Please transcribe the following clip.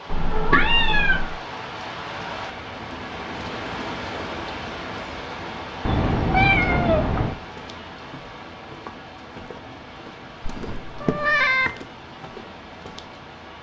(no speech)